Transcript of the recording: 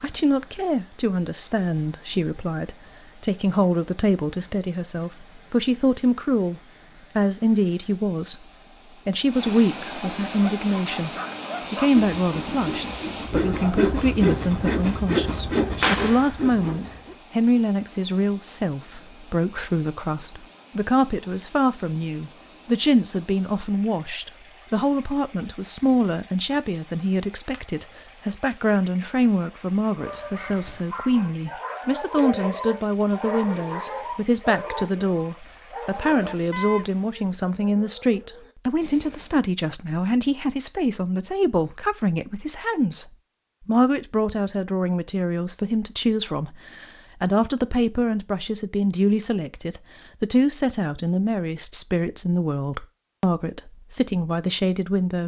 "I do not care to understand," she replied, taking hold of the table to steady herself, for she thought him cruel, as indeed he was, and she was weak with her indignation. She came back rather flushed, but looking perfectly innocent and unconscious. At the last moment, Henry Lennox's real self broke through the crust. The carpet was far from new. The chintz had been often washed. The whole apartment was smaller and shabbier than he had expected, as background and framework for Margaret, herself so queenly. Mr. Thornton stood by one of the windows, with his back to the door, apparently absorbed in watching something in the street. "I went into the study just now, and he had his face on the table, covering it with his hands." Margaret brought out her drawing materials for him to choose from, and after the paper and brushes had been duly selected, the two set out in the merriest spirits in the world. Margaret, sitting by the shaded window,